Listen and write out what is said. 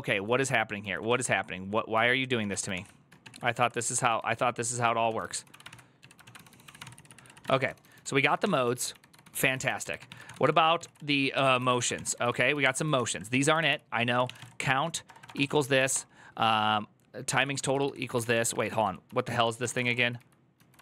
Okay, what is happening here? What is happening? Why are you doing this to me? I thought this is how it all works. Okay, so we got the modes. Fantastic. What about the motions? Okay, we got some motions. These aren't it. I know. Count equals this. Timings total equals this. Wait, hold on. What the hell is this thing again?